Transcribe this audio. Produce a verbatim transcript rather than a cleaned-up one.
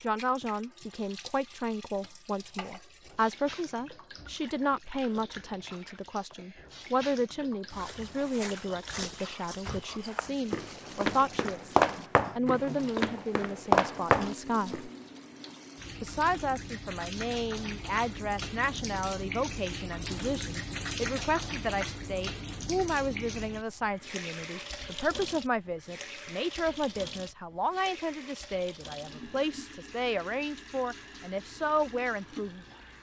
Jean Valjean became quite tranquil once more. As for Cosette, she did not pay much attention to the question whether the chimney pot was really in the direction of the shadow which she had seen, or thought she had seen, and whether the moon had been in the same spot in the sky. Besides asking for my name, address, nationality, vocation, and position, it requested that I state whom I was visiting in the science community, the purpose of my visit, the nature of my business, how long I intended to stay, did I have a place to stay arranged for, and if so, where and through whom.